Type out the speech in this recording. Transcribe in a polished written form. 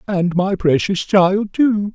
And my precious child, too.